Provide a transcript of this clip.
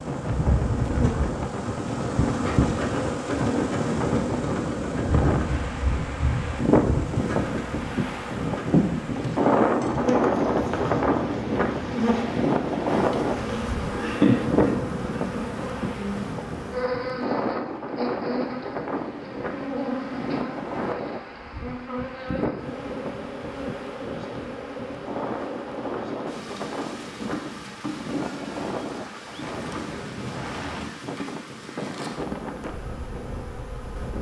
(no speech)